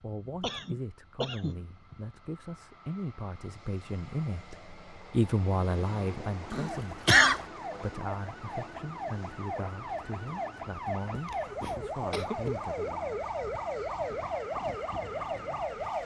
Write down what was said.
Or what is it commonly that gives us any participation in it, even while alive and present, but our affection and regard to him that morning is far from